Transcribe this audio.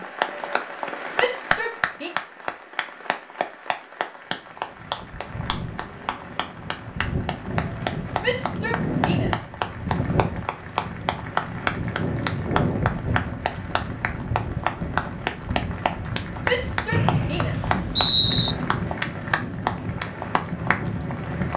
Mr. Pink. Mr. Penis. Mr. Penis.